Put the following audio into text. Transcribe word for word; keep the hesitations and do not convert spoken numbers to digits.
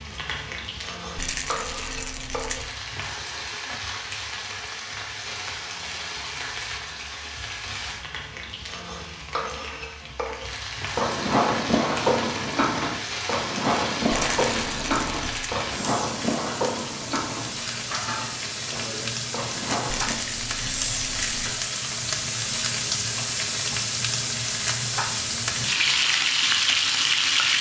(no speech)